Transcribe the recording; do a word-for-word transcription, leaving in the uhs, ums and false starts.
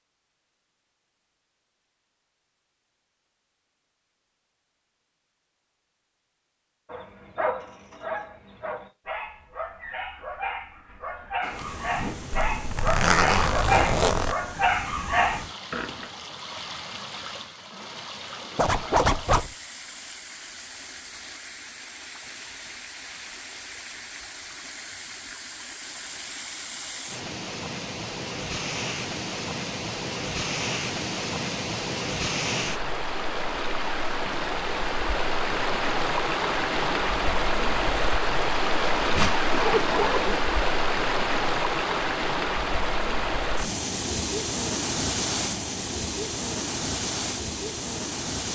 (no speech)